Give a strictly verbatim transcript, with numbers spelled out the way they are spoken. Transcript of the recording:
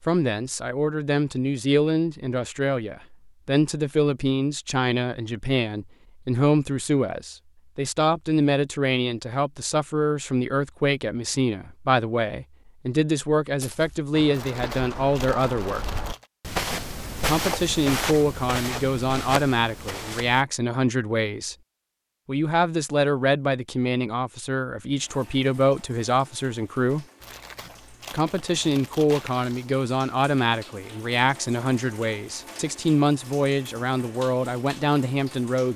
From thence I ordered them to New Zealand and Australia, then to the Philippines, China, and Japan, and home through Suez. They stopped in the Mediterranean to help the sufferers from the earthquake at Messina, by the way, and did this work as effectively as they had done all their other work. Competition in coal economy goes on automatically and reacts in a hundred ways. Will you have this letter read by the commanding officer of each torpedo boat to his officers and crew? Competition in coal economy goes on automatically and reacts in a hundred ways. sixteen months voyage around the world, I went down to Hampton Roads